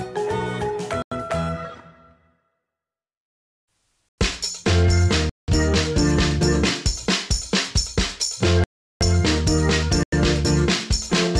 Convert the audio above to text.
(no speech)